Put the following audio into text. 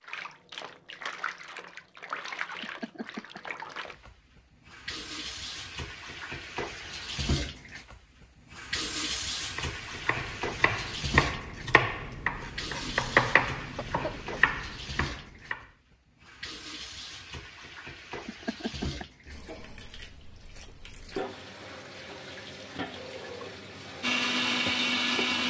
(no speech)